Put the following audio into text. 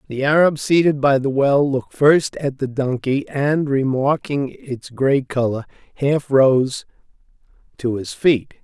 The Arab seated by the well looked first at the donkey and, remarking its gray color, half rose to his feet.